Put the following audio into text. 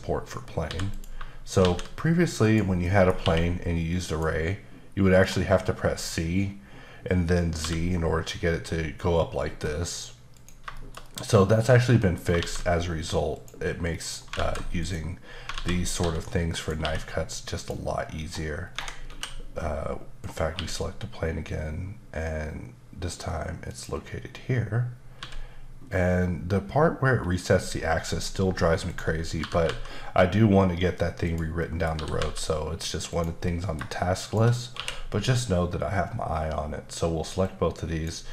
port for plane. So previously, when you had a plane and you used array, you would actually have to press C and then Z in order to get it to go up like this. So that's actually been fixed. As a result, it makes using these sort of things for knife cuts just a lot easier. In fact, we select the plane again, and this time it's located here. And the part where it resets the axis still drives me crazy, but I do want to get that thing rewritten down the road, so it's just one of the things on the task list. But just know that I have my eye on it. So we'll select both of these.